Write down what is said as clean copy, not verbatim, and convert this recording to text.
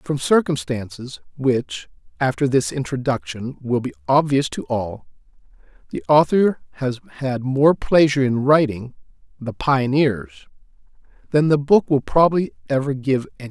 from circumstances which, after this introduction, will be obvious to all, the author has had more pleasure in writing The Pioneers than the book will probably ever give any